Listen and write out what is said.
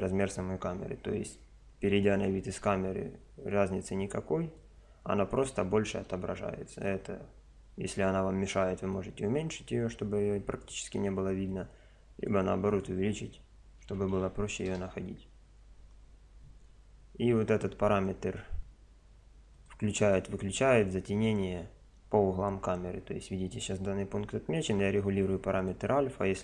размер самой камеры. То есть, перейдя на вид из камеры, разницы никакой, она просто больше отображается. Это, если она вам мешает, вы можете уменьшить ее, чтобы ее практически не было видно, либо наоборот увеличить, чтобы было проще ее находить. И вот этот параметр включает-выключает затенение по углам камеры. То есть, видите, сейчас данный пункт отмечен, я регулирую параметр альфа. Если